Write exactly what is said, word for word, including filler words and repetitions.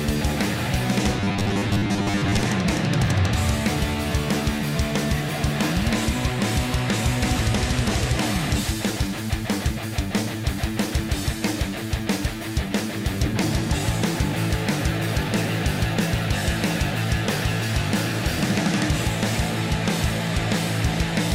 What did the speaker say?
(no speech)